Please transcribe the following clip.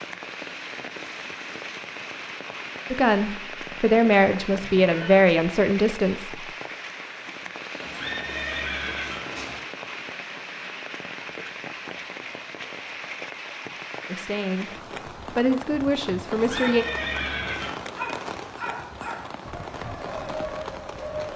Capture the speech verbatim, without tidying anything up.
begun, for their marriage must be at a very uncertain distance. For staying, but his good wishes for Mister Yates.